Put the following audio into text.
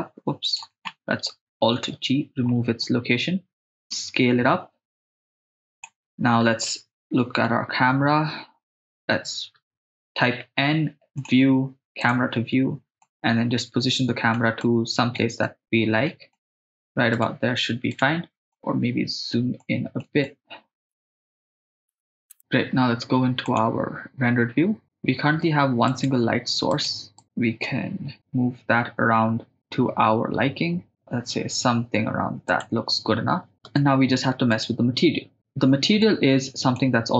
Oops, that's Alt-G, remove its location, scale it up. Now let's look at our camera. Let's type N, view, camera to view, and then just position the camera to some place that we like. Right about there should be fine, or maybe zoom in a bit. Great, now let's go into our rendered view. We currently have one single light source. We can move that around to our liking. Let's say something around that looks good enough. And now we just have to mess with the material. The material is something that's